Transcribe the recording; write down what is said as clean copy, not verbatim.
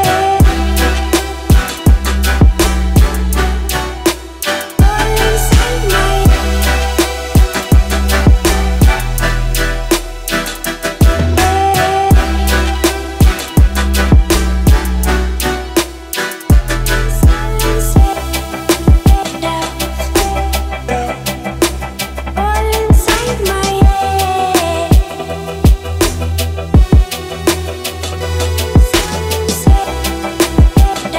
(no speech)